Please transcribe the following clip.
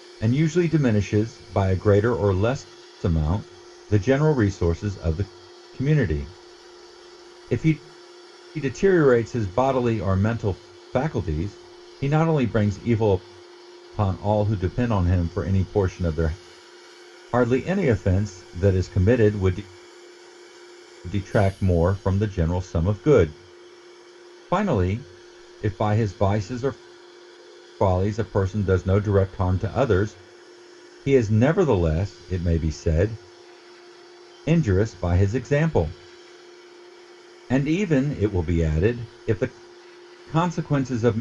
and usually diminishes by a greater or less amount the general resources of the community. If he deteriorates his bodily or mental faculties, he not only brings evil upon all who depend on him for any portion of their. Hardly any offense that is committed would detract more from the general sum of good. Finally, if by his vices or follies a person does no direct harm to others, he is nevertheless, it may be said, injurious by his example. And even, it will be added, if the consequences of